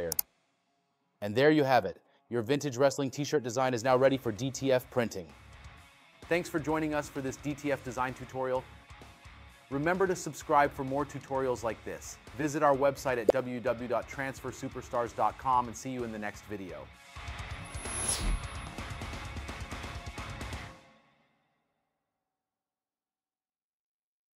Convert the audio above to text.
And there you have it. Your vintage wrestling t-shirt design is now ready for DTF printing. Thanks for joining us for this DTF design tutorial. Remember to subscribe for more tutorials like this. Visit our website at www.transfersuperstars.com and see you in the next video.